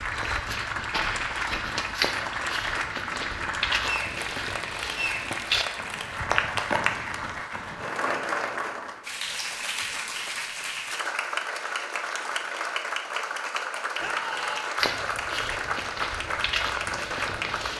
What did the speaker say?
(no speech)